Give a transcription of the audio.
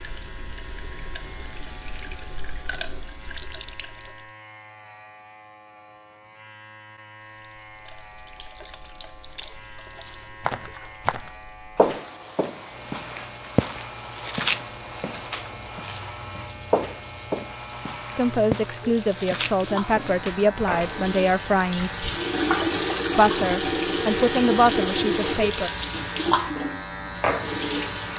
Composed exclusively of salt and pepper to be applied when they are frying. Butter, and put on the bottom a sheet of paper.